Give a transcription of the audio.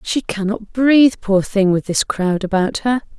She cannot breathe, poor thing, with this crowd about her.